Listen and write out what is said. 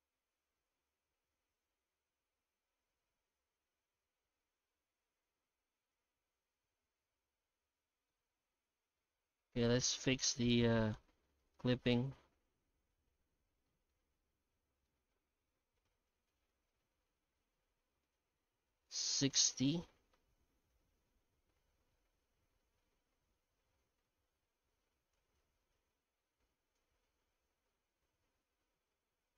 Okay, let's fix the clipping. $60.